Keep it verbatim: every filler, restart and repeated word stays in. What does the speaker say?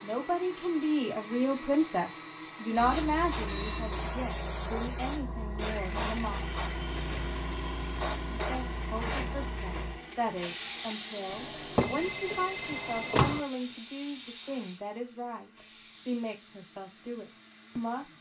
Nobody can be a real princess. Do not imagine you have a gift doing anything more than a monk. Princess only herself, that is, until, when she finds herself unwilling to do the thing that is right, she makes herself do it. You must